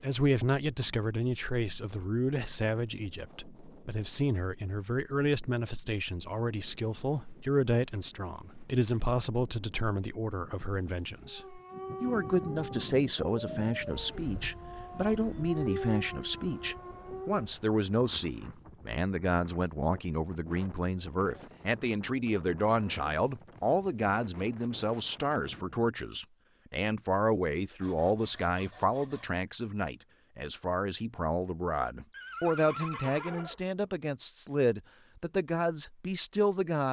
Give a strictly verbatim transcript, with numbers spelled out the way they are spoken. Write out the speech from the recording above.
as we have not yet discovered any trace of the rude, savage Egypt, but have seen her in her very earliest manifestations already skillful, erudite, and strong. It is impossible to determine the order of her inventions. You are good enough to say so as a fashion of speech, but I don't mean any fashion of speech. Once there was no sea, and the gods went walking over the green plains of earth. At the entreaty of their dawn child, all the gods made themselves stars for torches, and far away through all the sky followed the tracks of night, as far as he prowled abroad. Or thou Tintaggon and stand up against Slid, that the gods be still the gods.